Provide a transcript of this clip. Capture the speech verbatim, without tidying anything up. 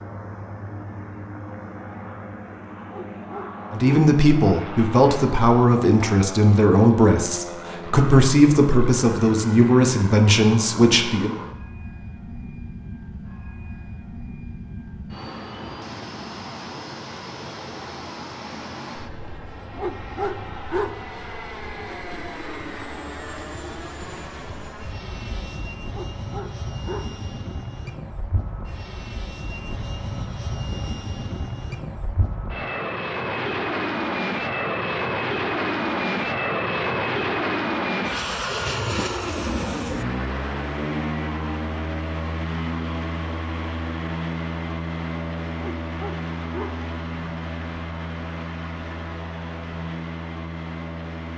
And even the people who felt the power of interest in their own breasts could perceive the purpose of those numerous inventions which the